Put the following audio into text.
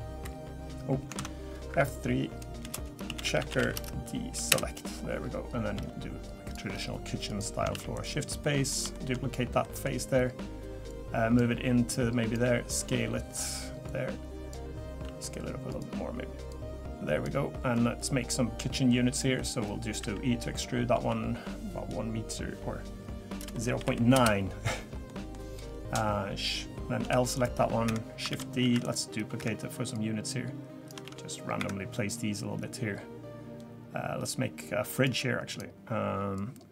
Oh, F3, checker, deselect. There we go. And then do like a traditional kitchen style floor. Shift space, duplicate that face there. Move it into maybe there, scale it there. Scale it up a little bit more maybe. There we go. And let's make some kitchen units here. So we'll just do E to extrude that one about 1 meter or 0.9. Then L select that one, Shift D, let's duplicate it for some units here. Just randomly place these a little bit here. Let's make a fridge here actually.